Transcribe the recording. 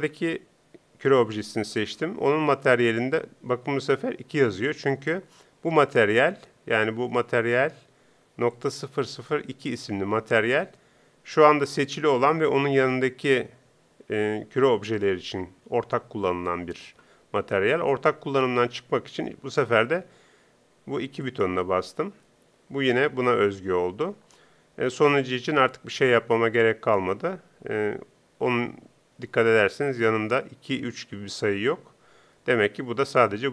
Buradaki küre objesini seçtim. Onun materyalinde bakın bu sefer 2 yazıyor. Çünkü bu materyal, yani bu materyal .002 isimli materyal şu anda seçili olan ve onun yanındaki küre objeler için ortak kullanılan bir materyal. Ortak kullanımdan çıkmak için bu sefer de bu 2 butonuna bastım. Bu yine buna özgü oldu. Sonuncu için artık bir şey yapmama gerek kalmadı. Onun dikkat ederseniz yanında 2, 3 gibi bir sayı yok. Demek ki bu da sadece